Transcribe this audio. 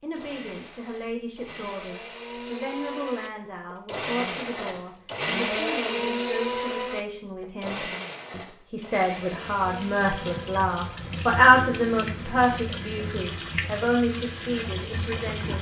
In obedience to her ladyship's orders, the venerable landau was brought to the door, and the two ladies drove to the station with him. He said with a hard, mirthless laugh, for out of the most perfect beauty I've only succeeded in presenting